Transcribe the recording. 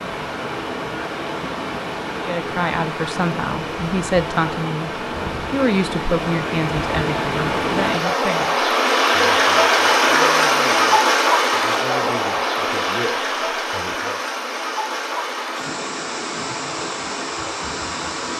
Get a cry out of her somehow, and he said tauntingly, "You are used to poking your hands into everything. That isn't fair."